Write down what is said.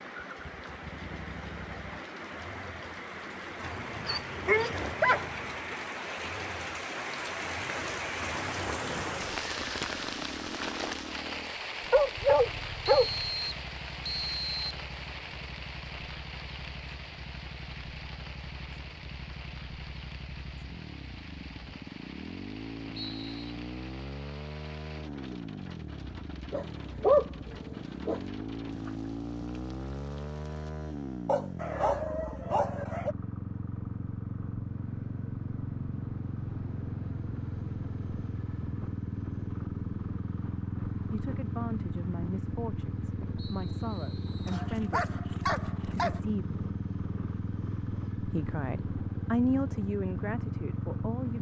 You took advantage of my misfortunes, my sorrow, and friendlessness to deceive me, he cried. I kneel to you in gratitude for all you